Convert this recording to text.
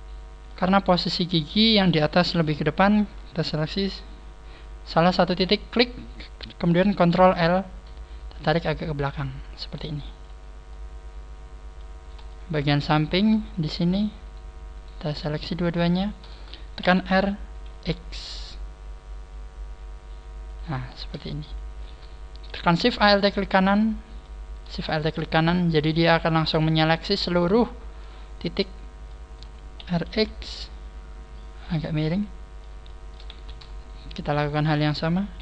Karena posisi gigi yang di atas lebih ke depan, kita seleksi salah satu titik, klik, kemudian Ctrl L, tarik agak ke belakang seperti ini. Bagian samping di sini kita seleksi dua-duanya, tekan R, X. Nah, seperti ini. Tekan Shift Alt klik kanan, Shift Alt klik kanan, jadi dia akan langsung menyeleksi seluruh titik. RX agak miring. Kita lakukan hal yang sama.